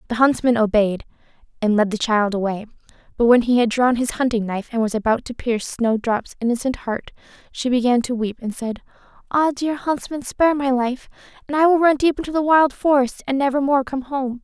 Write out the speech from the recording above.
The huntsman obeyed, and led the child away. But when he had drawn his hunting knife and was about to pierce Snowdrop's innocent heart, she began to weep and said, "Ah, dear huntsman, spare my life, and I will run deep into the wild forest and never more come home."